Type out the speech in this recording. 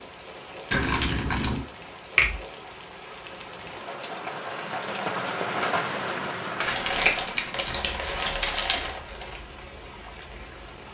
(no speech)